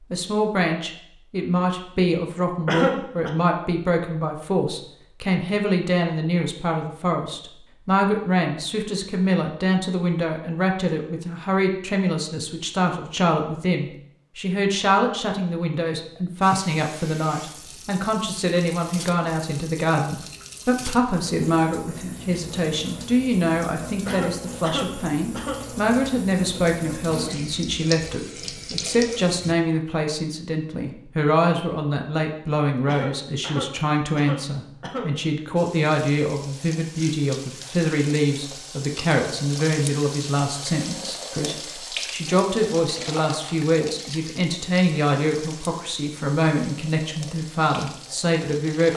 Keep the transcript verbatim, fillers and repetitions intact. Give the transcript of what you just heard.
A small branch, it might be of rotten wood, or it might be broken by force, came heavily down in the nearest part of the forest. Margaret ran, swift as Camilla, down to the window and rapped at it with a hurried tremulousness which startled Charlotte within. She heard Charlotte shutting the windows and fastening up for the night, unconscious that anyone had gone out into the garden. "But Papa," said Margaret with hesitation, "do you know, I think that is the flush of pain?" Margaret had never spoken of Helston since she left it, except just naming the place incidentally. Her eyes were on that late blowing rose as she was trying to answer, and she had caught the idea of the vivid beauty of the feathery leaves of the carrots in the very middle of his last sentence. But she dropped her voice at the last few words, as if entertaining the idea of hypocrisy for a moment in connection with her father, savoured of irre-